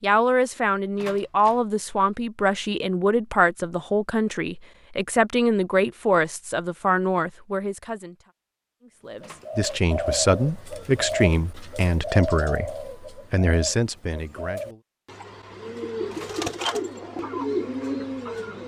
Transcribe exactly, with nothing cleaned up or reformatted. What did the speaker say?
Yowler is found in nearly all of the swampy, brushy, and wooded parts of the whole country, excepting in the great forests of the far north, where his cousin Lynx lives. This change was sudden, extreme, and temporary, and there has since been a gradual